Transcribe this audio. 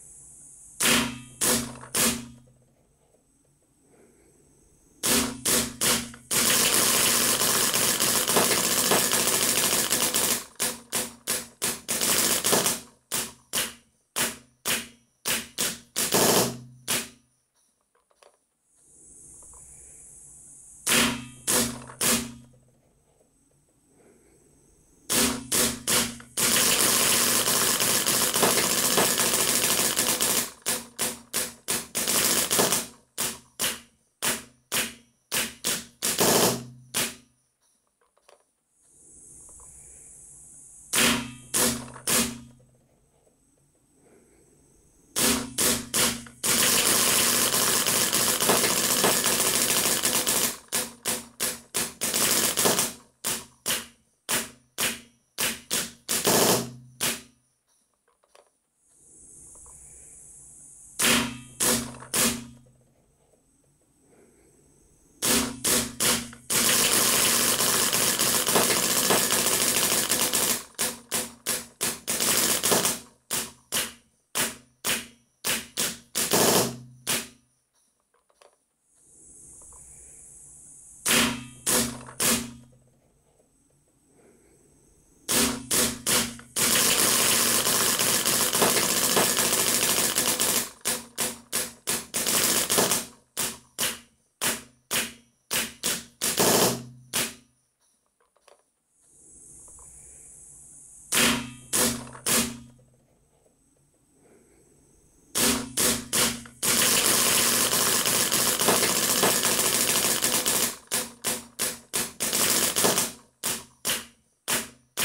(no speech)